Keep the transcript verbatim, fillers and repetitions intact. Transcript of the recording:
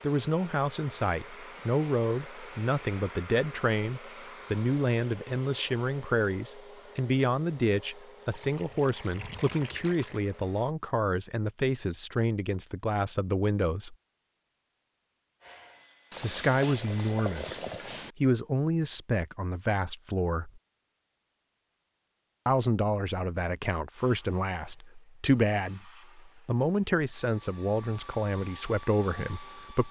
There was no house in sight, no road, nothing but the dead train, the new land of endless shimmering prairies, and beyond the ditch a single horseman, looking curiously at the long cars and the faces strained against the glass of the windows. The sky was enormous. He was only a speck on the vast floor. Thousand dollars out of that account, first and last. Too bad. A momentary sense of Waldron's calamity swept over him, but